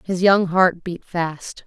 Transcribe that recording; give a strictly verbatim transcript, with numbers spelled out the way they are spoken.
His young heart beat fast.